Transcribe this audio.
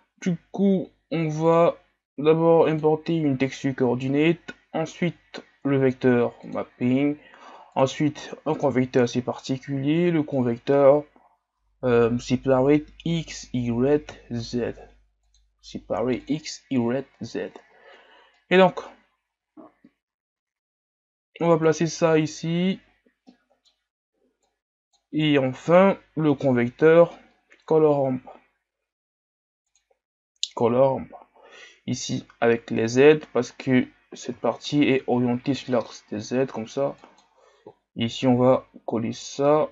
Du coup, on va d'abord importer une texture coordinate, ensuite le vecteur mapping, ensuite un convecteur assez particulier, le convecteur separate x, y, z. Separate x, y, z. Et donc, on va placer ça ici. Et enfin, le convecteur color ramp. Ici, avec les z, parce que cette partie est orientée sur l'axe des z, comme ça. Ici, on va coller ça.